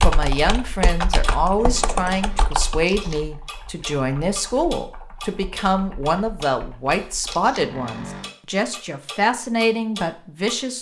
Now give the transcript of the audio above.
for my young friends are always trying to persuade me to join their school, to become one of the white-spotted ones. Just your fascinating but vicious